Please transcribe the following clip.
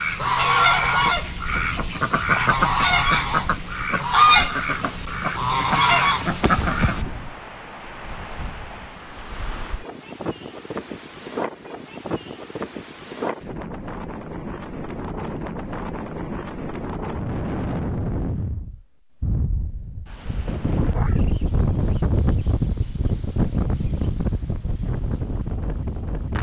(no speech)